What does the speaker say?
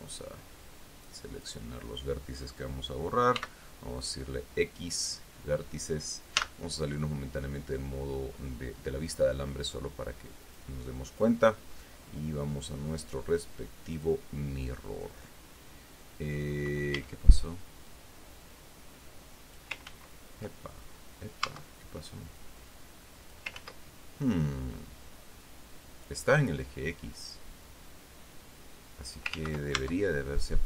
Vamos a seleccionar los vértices que vamos a borrar. Vamos a decirle X vértices. Vamos a salirnos momentáneamente del modo de la vista de alambre solo para que nos demos cuenta. Y vamos a nuestro respectivo mirror. ¿Qué pasó? Epa, ¿qué pasó? Está en el eje X. Así que debería de haberse